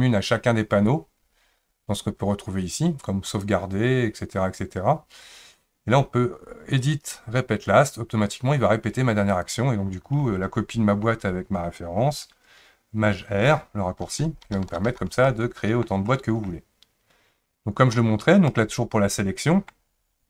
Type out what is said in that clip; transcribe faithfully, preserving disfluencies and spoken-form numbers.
une à chacun des panneaux, dans ce qu'on peut retrouver ici, comme sauvegarder, et cetera, et cetera. Et là, on peut edit, repeat last, automatiquement, il va répéter ma dernière action, et donc du coup, la copie de ma boîte avec ma référence, MageR, le raccourci, qui va vous permettre comme ça de créer autant de boîtes que vous voulez. Donc comme je le montrais, donc là toujours pour la sélection,